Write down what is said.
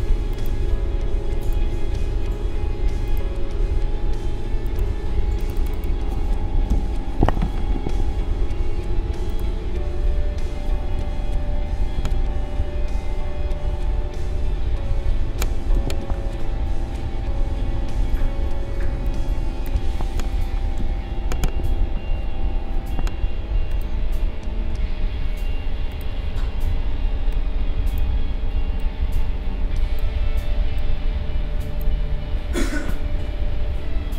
(no speech)